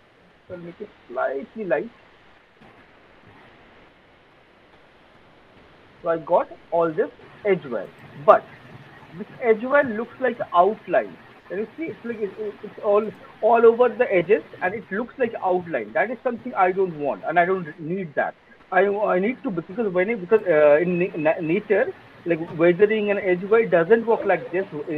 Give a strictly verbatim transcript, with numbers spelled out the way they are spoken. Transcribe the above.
So make it slightly light. So I got all this edgeware, but this edgeware looks like an outline. Can you see? It's like it's all all over the edges, and it looks like outline. That is something I don't want, and I don't need that. I I need to because when it, because uh, in na nature, like weathering and edgeware doesn't work like this.